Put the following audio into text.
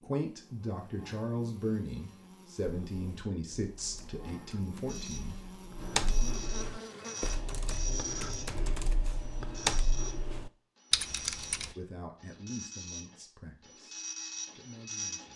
Quaint Dr. Charles Burney, 1726 to 1814. Without at least a month's practice.